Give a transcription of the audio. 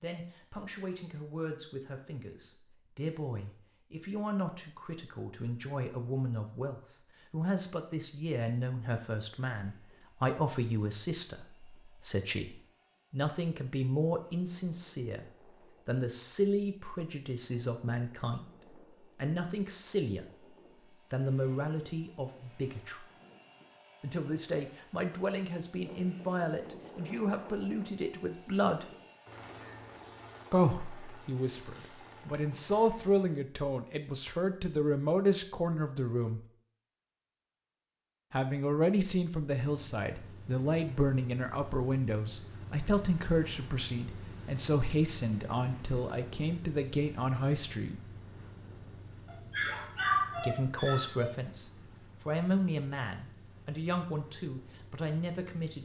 then punctuating her words with her fingers. "Dear boy, if you are not too critical to enjoy a woman of wealth, who has but this year known her first man, I offer you a sister," said she. "Nothing can be more insincere than the silly prejudices of mankind, and nothing sillier than the morality of bigotry. Until this day, my dwelling has been inviolate, and you have polluted it with blood." "Oh," he whispered, but in so thrilling a tone it was heard to the remotest corner of the room. Having already seen from the hillside the light burning in our upper windows, I felt encouraged to proceed, and so hastened on till I came to the gate on High Street. Given cause for offence, for I am only a man, and a young one too, but I never committed